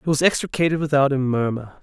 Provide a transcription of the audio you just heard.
He was extricated without a murmur.